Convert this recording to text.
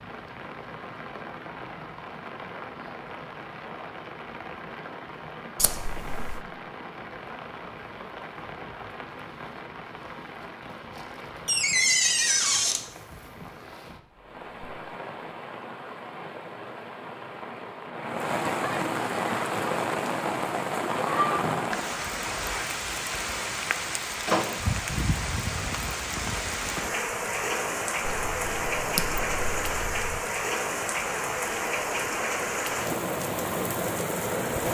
(no speech)